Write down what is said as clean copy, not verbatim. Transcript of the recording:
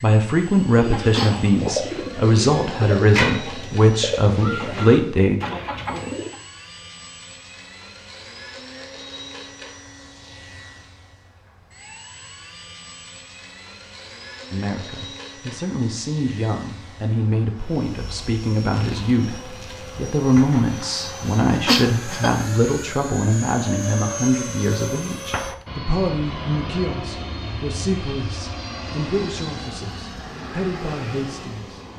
By a frequent repetition of these, a result had arisen, which, of late date, America. He certainly seemed young, and he made a point of speaking about his youth. Yet there were moments when I should have had little trouble in imagining him 100 years of age. The party in the kiosk was sea police and British officers, headed by Hastings.